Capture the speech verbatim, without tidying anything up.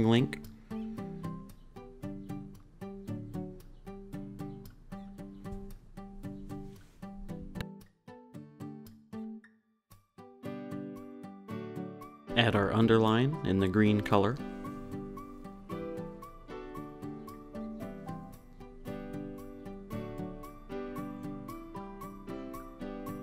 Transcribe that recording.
link. Add our underline in the green color.